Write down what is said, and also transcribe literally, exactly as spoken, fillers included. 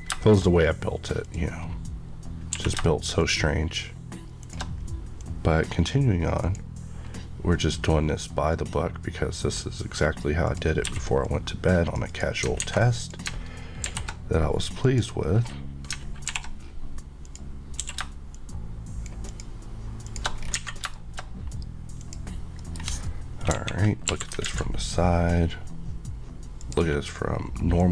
That was the way I built it, you know. Just built so strange. But continuing on, we're just doing this by the book because this is exactly how I did it before I went to bed on a casual test that I was pleased with. Alright, look at this from the side. Look at this from normal.